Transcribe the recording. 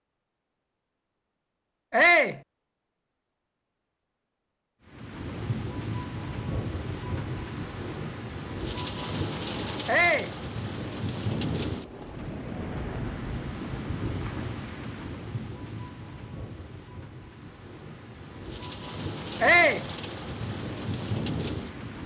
¡Eh! ¡Eh! ¡Eh!